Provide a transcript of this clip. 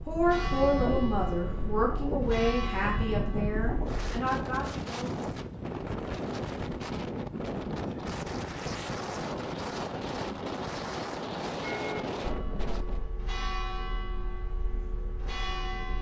Poor, poor little mother, working away happy up there, and I've got to go.